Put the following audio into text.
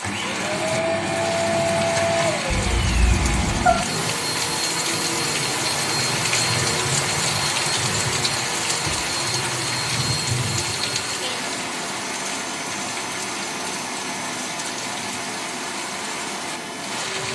(no speech)